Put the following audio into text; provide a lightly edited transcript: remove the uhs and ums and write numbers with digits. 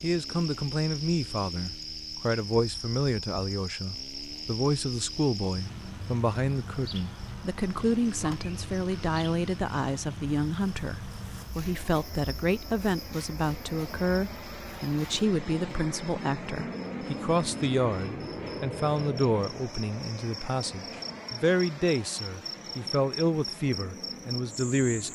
"He has come to complain of me, father," cried a voice familiar to Alyosha, the voice of the schoolboy, from behind the curtain. The concluding sentence fairly dilated the eyes of the young hunter, for he felt that a great event was about to occur, in which he would be the principal actor. He crossed the yard, and found the door opening into the passage. "Very day, sir. He fell ill with fever, and was delirious